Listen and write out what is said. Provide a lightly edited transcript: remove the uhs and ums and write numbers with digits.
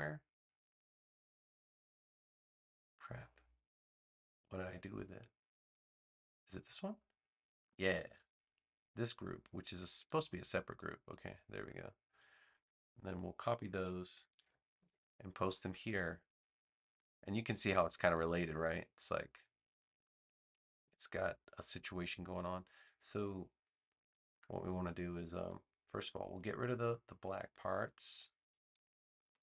Crap. What did I do with it? Is it this one? Yeah. This group, which is supposed to be a separate group. Okay, there we go. And then we'll copy those and post them here. And you can see how it's kind of related, right? It's like, it's got a situation going on. So what we want to do is, first of all, we'll get rid of the black parts.